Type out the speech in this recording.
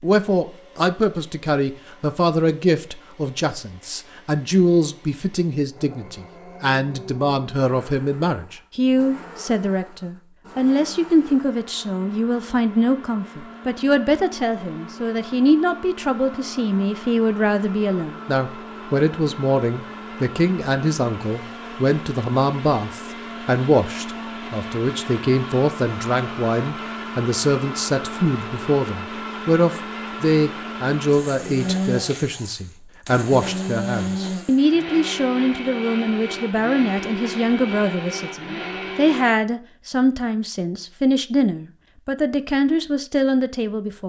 Wherefore I purpose to carry her father a gift of jacinths and jewels befitting his dignity, and demand her of him in marriage. Hugh, said the rector, unless you can think of it so, you will find no comfort. But you had better tell him, so that he need not be troubled to see me if he would rather be alone. Now, when it was morning, the king and his uncle went to the hammam bath and washed, after which they came forth and drank wine, and the servants set food before them, whereof they and Julnar ate their sufficiency, and washed their hands. Immediately shown into the room in which the baronet and his younger brother were sitting. They had, some time since, finished dinner, but the decanters were still on the table before